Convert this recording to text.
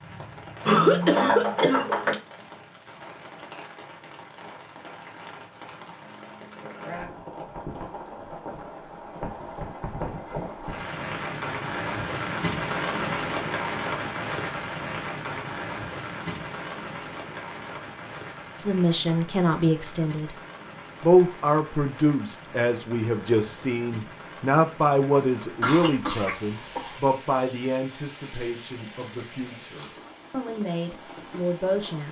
Crap. The mission cannot be extended. Both are produced, as we have just seen, not by what is really present, but by the anticipation of the future. Made Lord Beauchamp